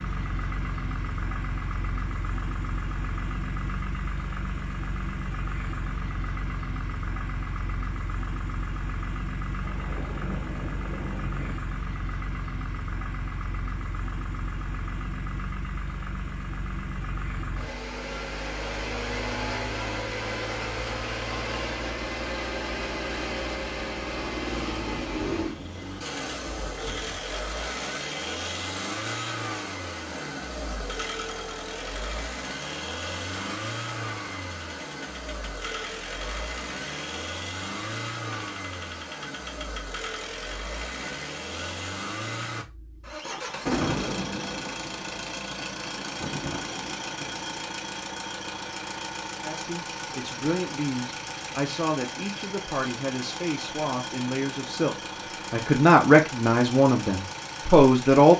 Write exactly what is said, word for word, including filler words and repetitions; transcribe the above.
Its brilliant beams, I saw that each of the party had his face swathed in layers of silk. I could not recognize one of them, posed at all